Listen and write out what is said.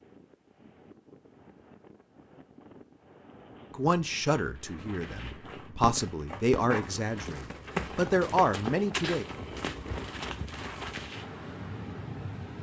One shudder to hear them. Possibly they are exaggerated, but there are many today